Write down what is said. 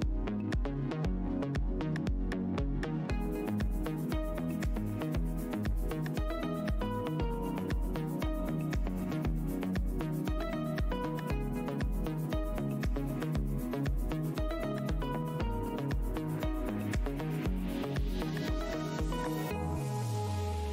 (no speech)